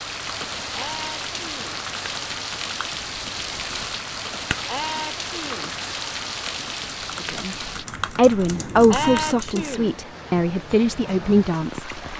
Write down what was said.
Achoo! Achoo! Edwin, oh so soft and sweet. Mary had finished the opening dance.